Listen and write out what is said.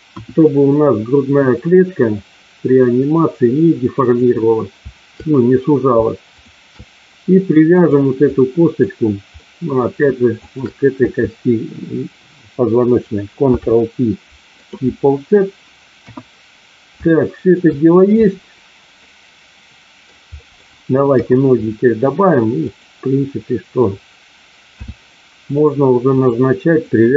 чтобы у нас грудная клетка при анимации не деформировалась, не сужалась. И привяжем вот эту косточку, опять же, вот к этой кости позвоночной, Ctrl-P и Alt-Z. Так, все это дело есть. Давайте ноги теперь добавим, и в принципе что, можно уже назначать привязку.